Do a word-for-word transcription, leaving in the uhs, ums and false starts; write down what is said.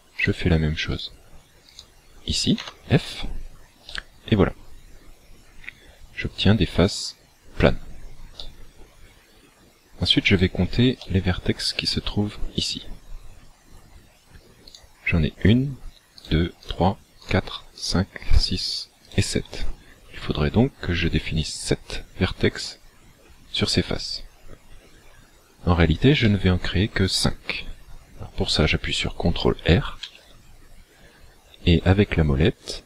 je fais la même chose ici, F, et voilà. J'obtiens des faces planes. Ensuite, je vais compter les vertex qui se trouvent ici. J'en ai une, deux, trois, quatre, cinq, six et sept. Il faudrait donc que je définisse sept vertex sur ces faces. En réalité, je ne vais en créer que cinq. Alors pour ça, j'appuie sur contrôle R, et avec la molette,